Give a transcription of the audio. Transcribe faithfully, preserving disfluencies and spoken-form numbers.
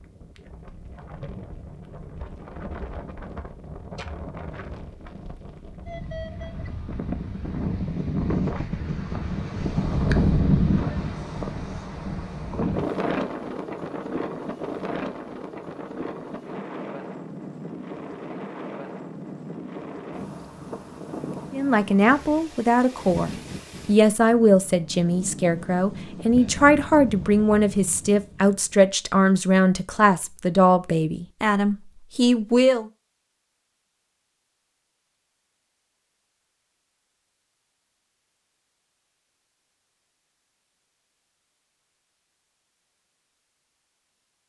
Like an apple without a core. Yes, I will, said Jimmy Scarecrow, and he tried hard to bring one of his stiff, outstretched arms round to clasp the doll baby. Adam, he will.